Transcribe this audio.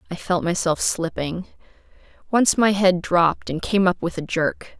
I felt myself slipping. Once my head dropped and came up with a jerk.